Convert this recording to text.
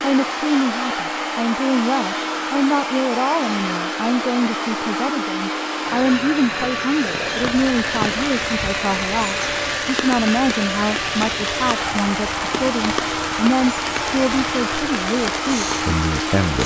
I'm extremely happy. I'm doing well. I'm not ill at all anymore. I'm going to see Cosette again. I am even quite hungry. It is nearly 5 years since I saw her last. You cannot imagine how much attached one gets to children. And then she will be so pretty, really sweet.